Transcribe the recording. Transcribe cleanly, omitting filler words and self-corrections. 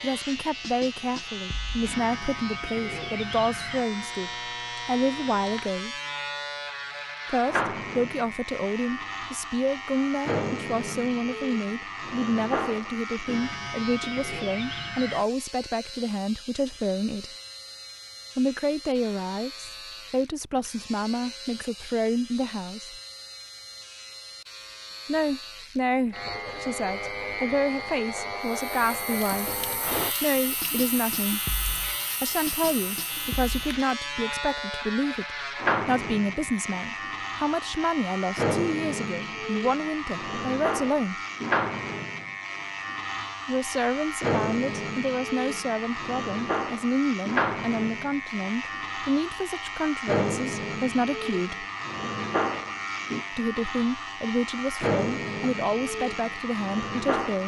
It has been kept very carefully and is now put in the place where the doll's throne stood a little while ago. First, Loki offered to Odin the spear Gungnir, which was so wonderfully made that it never failed to hit the thing at which it was thrown, and it always sped back to the hand which had thrown it. When the great day arrives, Lotus Blossom's mama makes a throne in the house. "No, no," she said, although her face was a ghastly white. "No, it is nothing. I shan't tell you, because you could not be expected to believe it, not being a businessman, how much money I lost 2 years ago in one winter by rats alone." Your servants abounded, and there was no servant problem, as in England and on the continent. The need for such contrivances was not acute. To hit the thing at which it was thrown, and it always sped back to the hand which had thrown.